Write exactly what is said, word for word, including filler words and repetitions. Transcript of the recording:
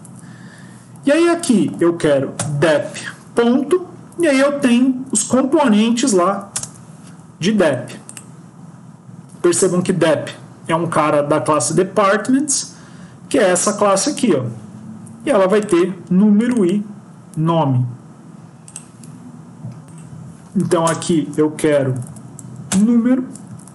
E aí aqui eu quero dep ponto, e aí eu tenho os componentes lá de dep. Percebam que dep é um cara da classe departments, que é essa classe aqui, ó. E ela vai ter número e nome. Então aqui eu quero número